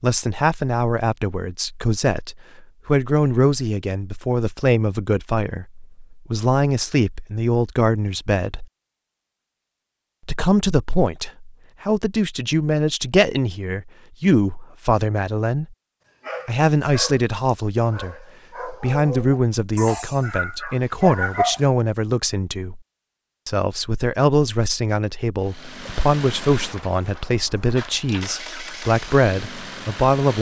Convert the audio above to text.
Less than half an hour afterwards, Cosette, who had grown rosy again before the flame of a good fire, was lying asleep in the old gardener's bed. "To come to the point, how the deuce did you manage to get in here, you, Father Madeleine? I have an isolated hovel yonder, behind the ruins of the old convent, in a corner which no one ever looks into," themselves with their elbows resting on a table upon which Fauchelevent had placed a bit of cheese, black bread, a bottle of